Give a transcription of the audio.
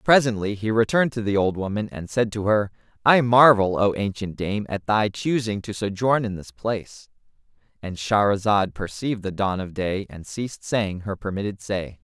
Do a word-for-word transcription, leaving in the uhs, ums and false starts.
Presently he returned to the old woman and said to her, I marvel, O ancient dame, at thy choosing to sojourn in this place. And Shahrazad perceived the dawn of day and ceased saying her permitted say.